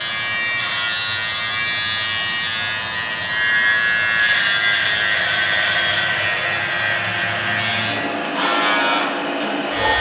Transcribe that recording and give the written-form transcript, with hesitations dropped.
(no speech)